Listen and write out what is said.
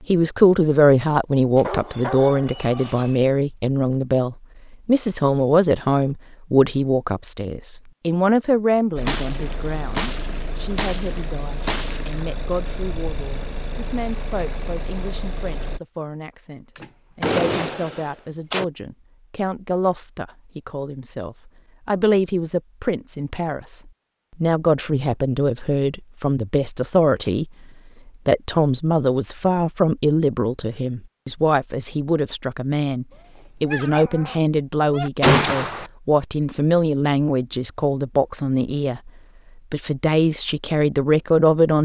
He was cool to the very heart when he walked up to the door indicated by Mary and rung the bell. Mrs. Helmer was at home. Would he walk upstairs? In one of her ramblings on his ground, she had her desire and met Godfrey Wardour. This man spoke both English and French with a foreign accent, and gave himself out as a Georgian. Count Galofta, he called himself. I believe he was a prince in Paris. Now Godfrey happened to have heard from the best authority that Tom's mother was far from illiberal to him. His wife, as he would have struck a man. It was an open-handed blow he gave her, what in familiar language is called a box on the ear. But for days she carried the record of it on